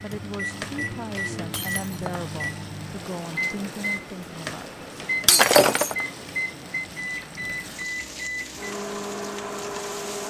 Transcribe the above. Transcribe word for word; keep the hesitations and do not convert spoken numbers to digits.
but it was too tiresome and unbearable to go on thinking and thinking about it.